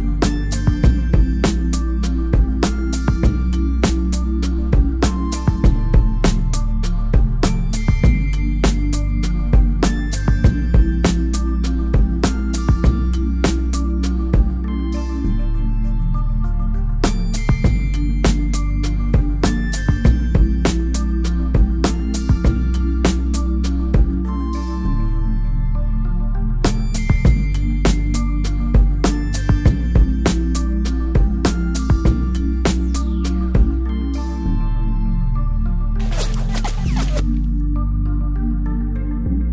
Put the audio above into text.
(no speech)